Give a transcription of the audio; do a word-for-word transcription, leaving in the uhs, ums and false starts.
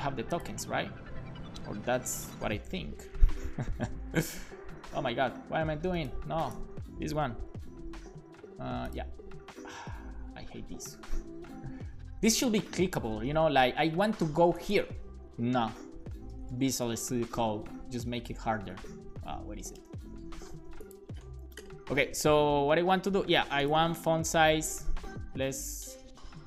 have the tokens, right? Or that's what I think. Oh my god, what am I doing? No, this one. Uh, yeah, I hate this. This should be clickable, you know, like I want to go here. No, Visual Studio Code, just make it harder. Uh, what is it? Okay, so what I want to do, yeah, I want font size, let's